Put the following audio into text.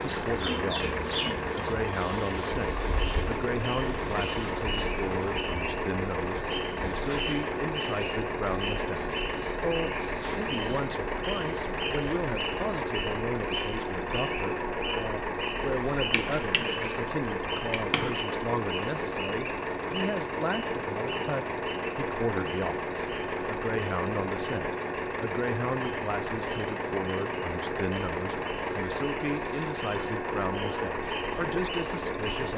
What we got? A greyhound on the scent. A greyhound with glasses tilted forward on his thin nose, and a silky, indecisive brown mustache. Oh, maybe once or twice, when Will has positively known of a case where a doctor, where one of the others has continued to call out patients longer than necessary, he has laughed about it, but he quartered the office. A greyhound on the scent. A greyhound with glasses tilted forward on his thin nose, and a silky, indecisive brown mustache are just as suspicious